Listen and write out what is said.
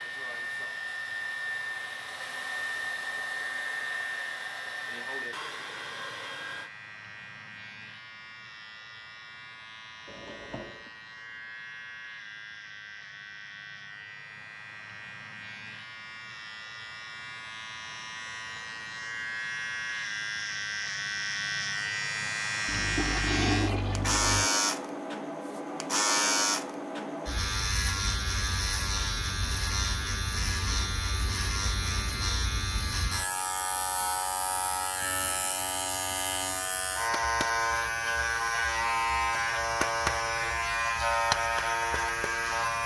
Hold it.